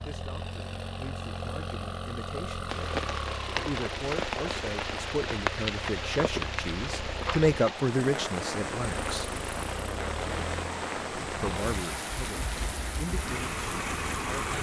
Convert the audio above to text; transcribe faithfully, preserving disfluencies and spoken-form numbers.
This doctrine leads to fraudulent imitation. Either pork or steak is put in the counterfeit Cheshire cheese to make up for the richness it lacks. For barbarous indicating